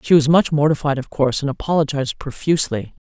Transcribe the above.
She was much mortified, of course, and apologized profusely.